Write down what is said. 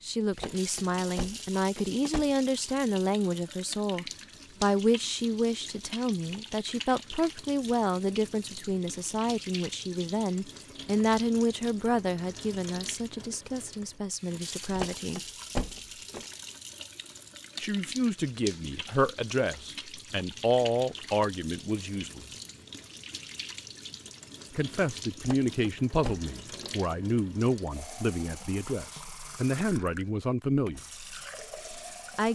She looked at me smiling, and I could easily understand the language of her soul, by which she wished to tell me that she felt perfectly well the difference between the society in which she was then, and that in which her brother had given us such a disgusting specimen of his depravity. She refused to give me her address, and all argument was useless. Confess that communication puzzled me, for I knew no one living at the address, and the handwriting was unfamiliar. I